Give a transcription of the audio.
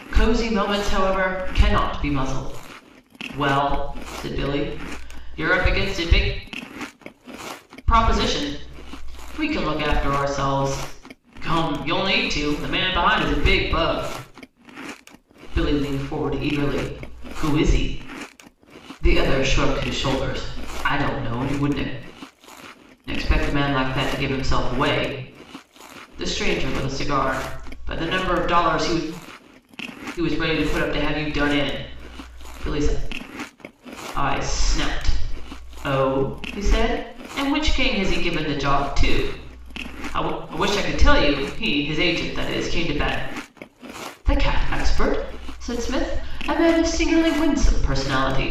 Cozy moments, however, cannot be muzzled. Well, said Billy, you're up against a big proposition. We can look after ourselves. Come, you'll need to. The man behind is a big bug. Billy leaned forward eagerly. Who is he? The other shrugged his shoulders. I don't know, you wouldn't expect a man like that to give himself away. The stranger lit a cigar. By the number of dollars he was ready to put up to have you done in. Billy's eyes snapped. Oh, he said, and which king has he given the job to? I wish I could tell you. He, his agent, that is, came to bat. The cat expert, said Smith, a man of singularly winsome personality.